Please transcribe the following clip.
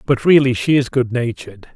but really she is good-natured.